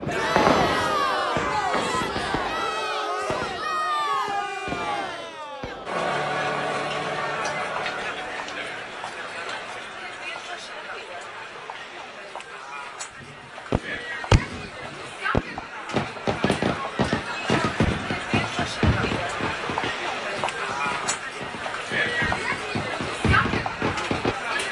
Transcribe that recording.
(no speech)